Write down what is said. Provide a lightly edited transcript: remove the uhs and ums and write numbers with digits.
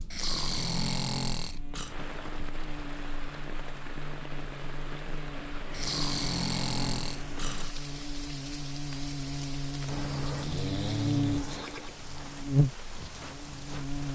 (no speech)